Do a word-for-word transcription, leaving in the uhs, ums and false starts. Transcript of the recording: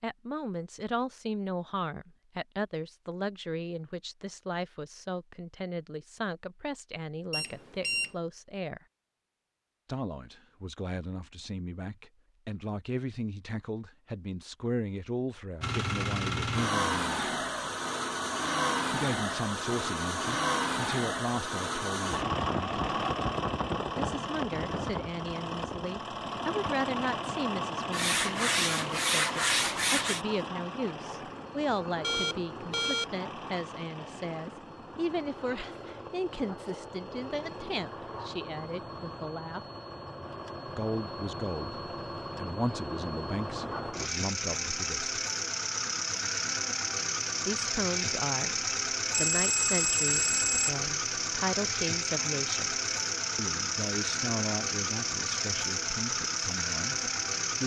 At moments it all seemed no harm; at others the luxury in which this life was so contentedly sunk oppressed Annie like a thick, close air. Starlight was glad enough to see me back, and like everything he tackled, had been squaring it all throughout getting away with him. He gave him some saucy answer, until at last I told him. Missus Munger, said Annie uneasily, I would rather not see Missus Wilmington with you on this subject. I should be of no use. We all like to be consistent, as Annie says, even if we're inconsistent in the attempt, she added, with a laugh. Gold was gold, and once it was in the banks, it was lumped up with the rest. These poems are The Night Centuries and Tidal Kings of Nations. Though Starlight was up, especially pink at sunrise,